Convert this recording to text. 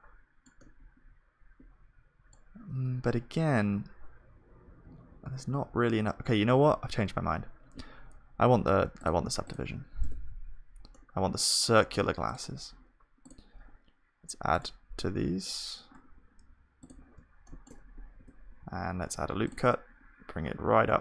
But again, there's not really enough. Okay, you know what? I've changed my mind. I want the subdivision. I want the circular glasses. Let's add to these. And let's add a loop cut. Bring it right up.